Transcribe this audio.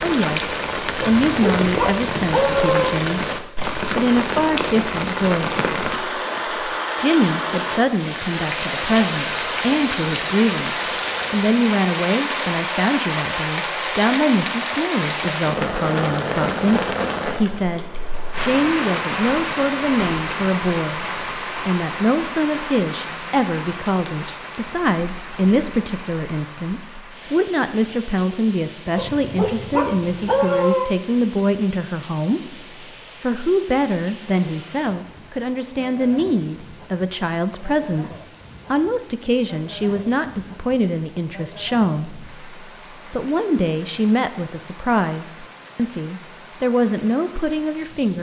Oh yes, and you've known me ever since, repeated Jimmy, but in a far different voice. Jimmy had suddenly come back to the present and to his grievance. And then you ran away, and I found you that day, down by Mrs. Snail's, exulted Pollyanna softly. He said, Jamie wasn't no sort of a name for a boy, and that no son of his should ever be called it. Besides, in this particular instance, would not Mr. Pendleton be especially interested in Mrs. Carew's taking the boy into her home? For who better than himself could understand the need of a child's presence? On most occasions she was not disappointed in the interest shown. But one day she met with a surprise. Nancy, there wasn't no putting of your finger